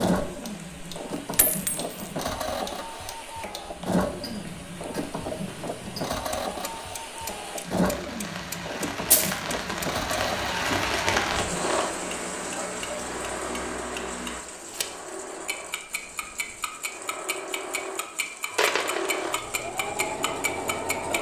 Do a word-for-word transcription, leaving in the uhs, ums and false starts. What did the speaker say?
(no speech)